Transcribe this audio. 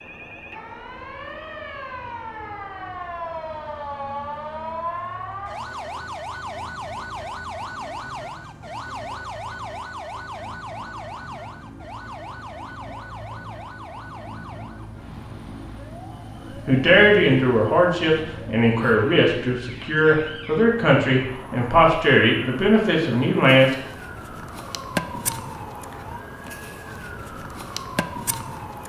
who dare to endure hardships and incur risk to secure for their country and posterity the benefits of new lands